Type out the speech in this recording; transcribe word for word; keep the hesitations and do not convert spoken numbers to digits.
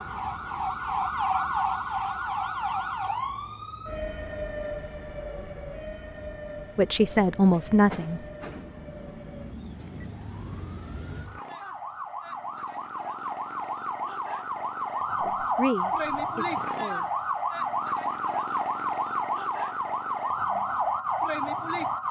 Which she said almost nothing. Reed is the soul.